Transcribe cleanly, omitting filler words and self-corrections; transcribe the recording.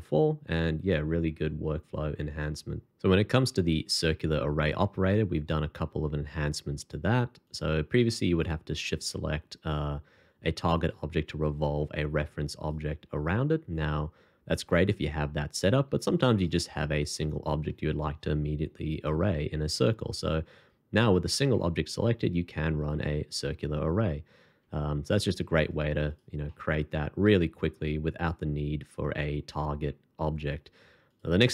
before, and yeah, really good workflow enhancement. So when it comes to the circular array operator, we've done a couple of enhancements to that. So previously you would have to shift select a target object to revolve a reference object around it. Now that's great if you have that set up, but sometimes you just have a single object you would like to immediately array in a circle. So now with a single object selected, you can run a circular array. So that's just a great way to, create that really quickly without the need for a target object. Now, the next